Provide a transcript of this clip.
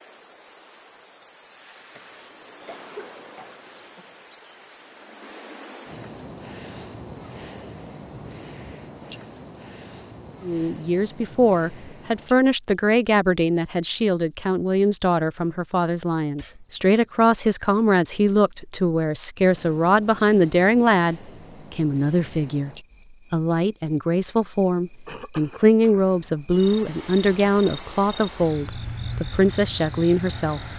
Years before, had furnished the grey gabardine that had shielded Count William's daughter from her father's lions. Straight across his comrades he looked, to where, scarce a rod behind the daring lad, came another figure, a light and graceful form, in clinging robes of blue and undergown of cloth of gold, the Princess Jacqueline herself.